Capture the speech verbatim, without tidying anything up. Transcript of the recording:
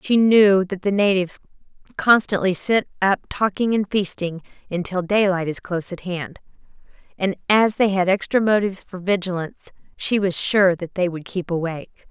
She knew that the natives constantly sit up talking and feasting until daylight is close at hand. And as they had extra motives for vigilance, she was sure that they would keep awake.